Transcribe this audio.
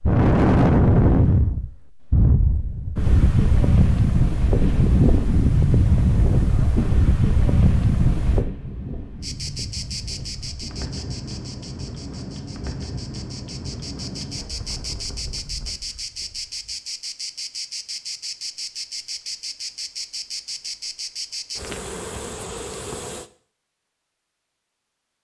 (no speech)